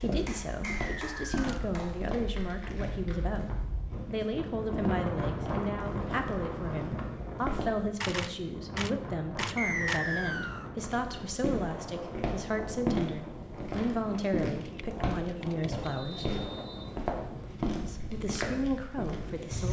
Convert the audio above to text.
He did so, but just as he was going, the others remarked what he was about. They laid hold of him by the legs, and now, happily for him, off fell his fitted shoes, and with them the charm was at an end. His thoughts were so elastic, his heart so tender, that involuntarily he picked one of the nearest flowers. With a screaming crow for the